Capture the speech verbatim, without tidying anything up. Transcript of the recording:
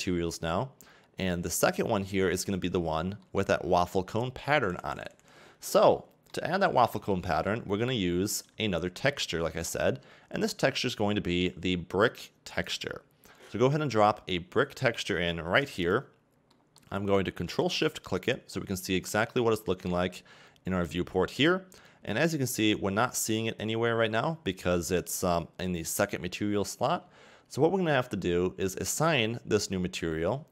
two reels now. And the second one here is going to be the one with that waffle cone pattern on it. So to add that waffle cone pattern, we're going to use another texture, like I said, and this texture is going to be the brick texture. So go ahead and drop a brick texture in right here. I'm going to Control Shift click it so we can see exactly what it's looking like in our viewport here. And as you can see, we're not seeing it anywhere right now because it's um, in the second material slot. So what we're going to have to do is assign this new material